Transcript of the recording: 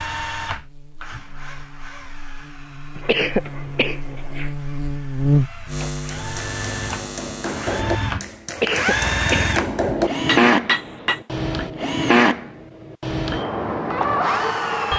(no speech)